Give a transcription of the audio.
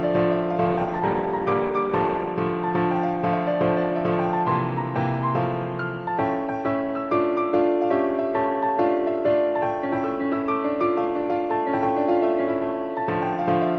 (no speech)